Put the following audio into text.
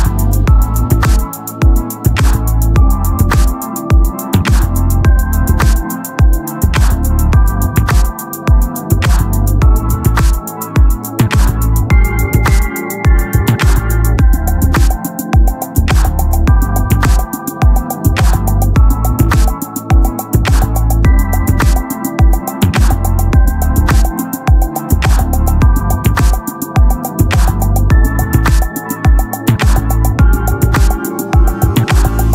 (no speech)